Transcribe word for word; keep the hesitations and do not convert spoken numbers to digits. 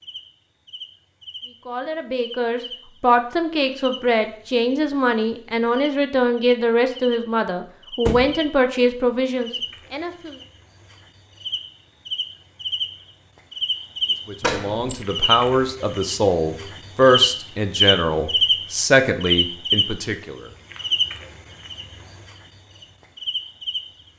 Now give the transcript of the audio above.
We called at a baker's, bought some cakes of bread, changed his money, and on his return gave the rest to his mother, who went and purchased provisions enough to which belong to the powers of the soul, first in general, secondly in particular.